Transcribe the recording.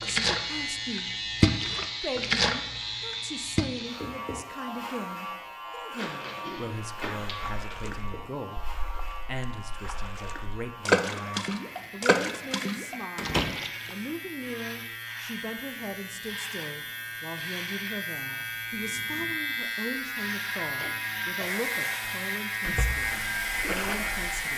Mr. Astley, beg you, not to say anything of this kind again. Well, his glove has a plating of gold, and his twistings are greatly aligned. The words made him smile, and moving nearer, she bent her head and stood still while he undid her veil. He was following her own train of thought with a look of pale intensity.